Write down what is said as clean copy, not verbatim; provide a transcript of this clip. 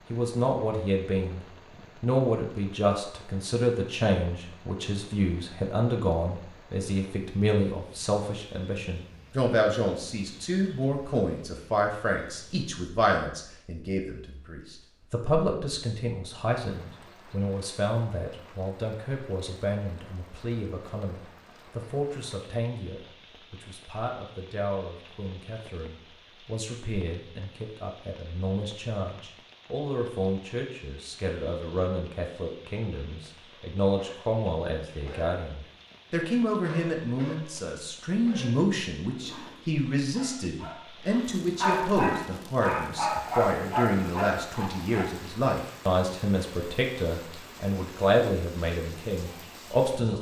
he was not what he had been, nor would it be just to consider the change which his views had undergone as the effect merely of selfish ambition. Jean Valjean seized 2 more coins of 5 francs, each with violence, and gave them to the priest. The public discontent was heightened when it was found that, while Dunkirk was abandoned on the plea of economy, the fortress of Tangier, which was part of the dower of Queen Catherine, was repaired and kept up at an enormous charge. All the reformed churches scattered over Roman Catholic kingdoms acknowledged Cromwell as their guardian. There came over him at moments a strange emotion which he resisted and to which he opposed the hardness acquired during the last 20 years of his life. Recognized him as protector and would gladly have made him king. Obstinate